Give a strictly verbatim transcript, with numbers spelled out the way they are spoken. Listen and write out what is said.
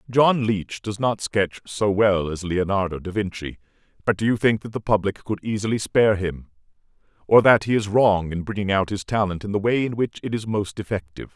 John Leech does not sketch so well as Leonardo da Vinci, but do you think that the public could easily spare him, or that he is wrong in bringing out his talent in the way in which it is most effective?